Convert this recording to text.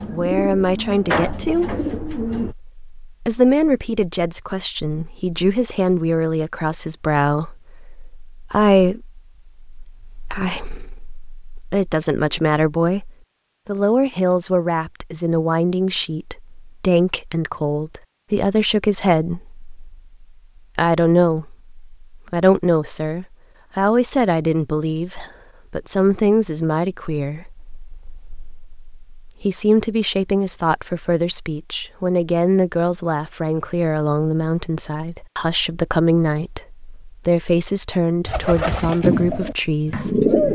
Where am I trying to get to? As the man repeated Jed's question, he drew his hand wearily across his brow. It doesn't much matter, boy. The lower hills were wrapped as in a winding sheet, dank and cold. The other shook his head. I don't know, sir. I always said I didn't believe, but some things is mighty queer. He seemed to be shaping his thought for further speech, when again the girl's laugh rang clear along the mountainside, hush of the coming night. Their faces turned toward the somber group of trees.